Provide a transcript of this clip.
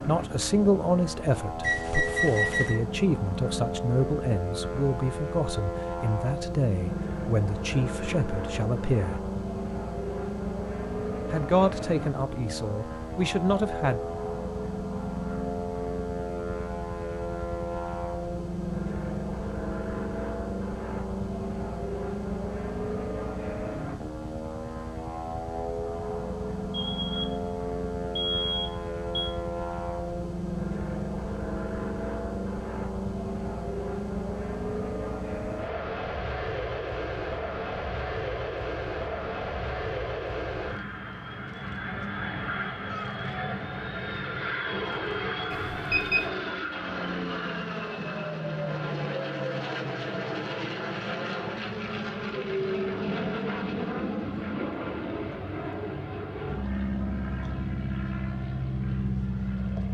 Not a single honest effort put forth for the achievement of such noble ends will be forgotten in that day when the chief shepherd shall appear. Had God taken up Esau, we should not have had